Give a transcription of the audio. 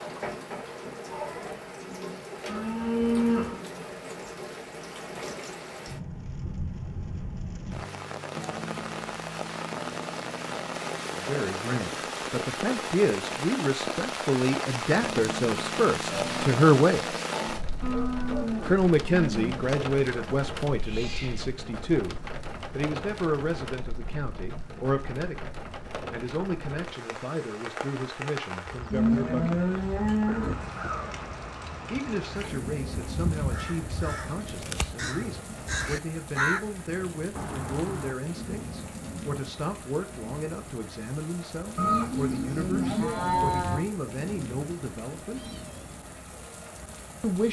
Very grim. But the fact is, we respectfully adapt ourselves first to her ways. Colonel Mackenzie graduated at West Point in 1862, but he was never a resident of the county or of Connecticut, and his only connection with either was through his commission from Governor Buckingham. Even if such a race had somehow achieved self-consciousness and reason, would they have been able therewith to rule their instincts, or to stop work long enough to examine themselves, or the universe, or to dream of any noble development?